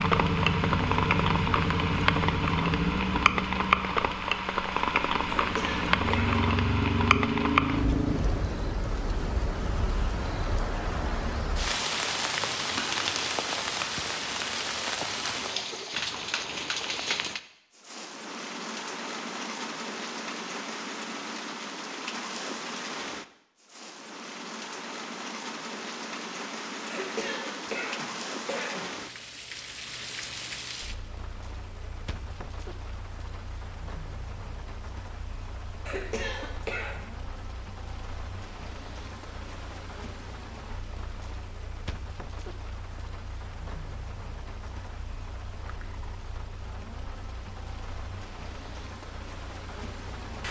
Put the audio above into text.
(no speech)